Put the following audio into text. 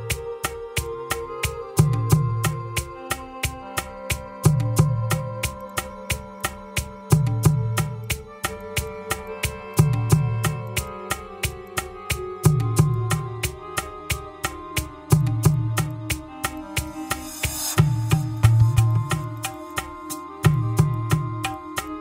(no speech)